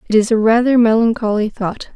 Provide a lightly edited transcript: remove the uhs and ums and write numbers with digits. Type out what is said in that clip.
It is a rather melancholy thought.